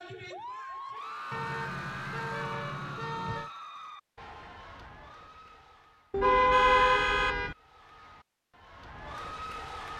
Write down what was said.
(no speech)